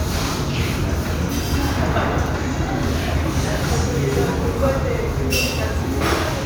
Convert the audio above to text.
(no speech)